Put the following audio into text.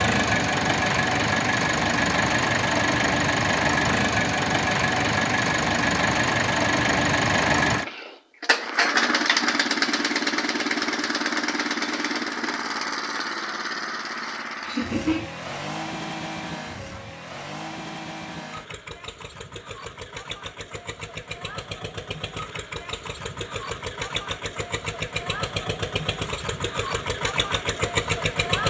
(no speech)